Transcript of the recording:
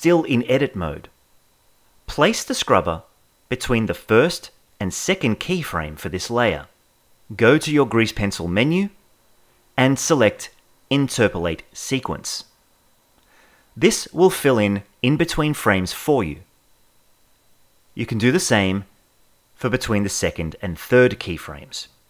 still in edit mode. Place the scrubber between the first and second keyframe for this layer. Go to your grease pencil menu and select Interpolate Sequence. This will fill in between frames for you. You can do the same for between the second and third keyframes.